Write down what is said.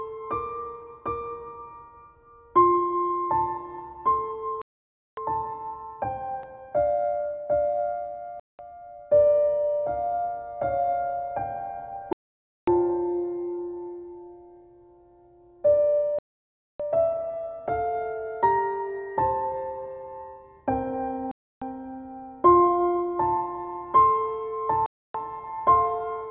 (no speech)